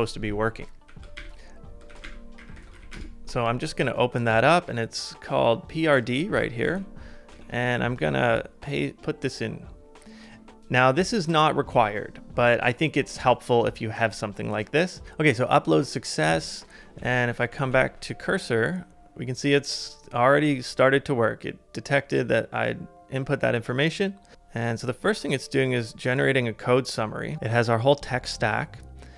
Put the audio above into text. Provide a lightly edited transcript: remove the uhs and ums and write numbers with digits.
supposed to be working. So I'm just going to open that up, and it's called PRD right here, and I'm going to put this in. Now this is not required, but I think it's helpful if you have something like this. Okay, so upload success, and if I come back to cursor, we can see it's already started to work. It detected that I input that information. And so the first thing it's doing is generating a code summary. It has our whole tech stack.